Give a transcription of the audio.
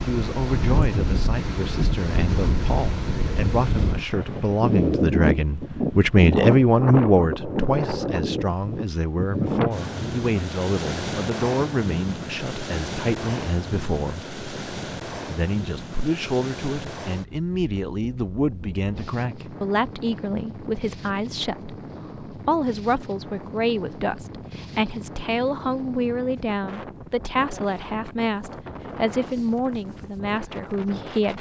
He was overjoyed at the sight of her sister and of Paul, and brought him a shirt belonging to the dragon, which made every one who wore it twice as strong as they were before. He waited a little, but the door remained shut as tightly as before. Then he just put his shoulder to it, and immediately the wood began to crack. He laughed eagerly, with his eyes shut. All his ruffles were grey with dust, and his tail hung wearily down, the tassel at half mast, as if in mourning for the master whom he had